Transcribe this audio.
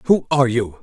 Who are you?